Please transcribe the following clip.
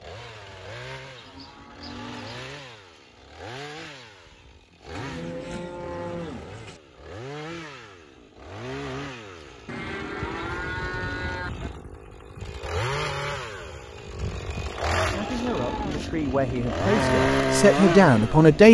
Where he had posted, set her down upon a day